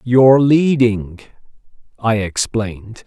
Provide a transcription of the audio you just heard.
"You're leading," I explained.